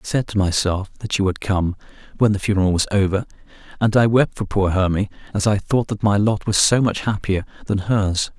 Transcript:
said to myself that she would come when the funeral was over, and I wept for poor Hermie, as I thought that my lot was so much happier than hers.